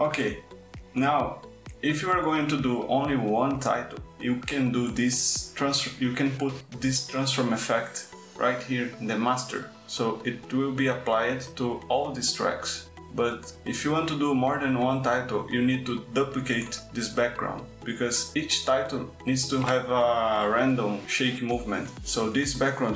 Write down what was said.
Okay, now if you are going to do only one title, you can do this you can put this transform effect right here in the master, so it will be applied to all these tracks. But if you want to do more than one title, you need to duplicate this background, because each title needs to have a random shake movement. So this background